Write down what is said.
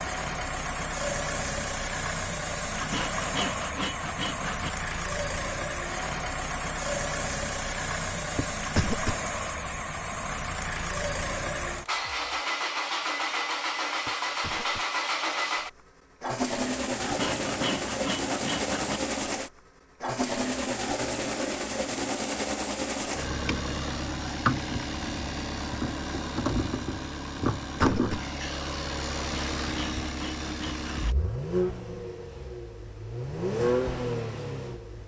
(no speech)